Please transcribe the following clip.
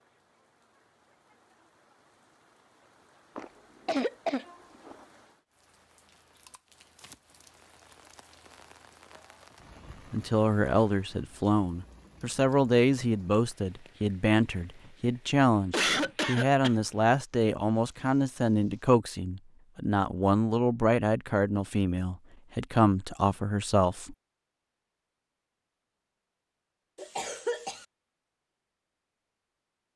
Until her elders had flown. For several days he had boasted, he had bantered, he had challenged. He had on this last day almost condescending to coaxing, but not one little bright-eyed cardinal female had come to offer herself.